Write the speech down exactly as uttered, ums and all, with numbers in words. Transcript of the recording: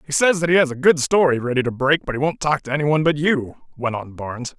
He says that he has a good story ready to break, but he won't talk to anyone but you, went on Barnes.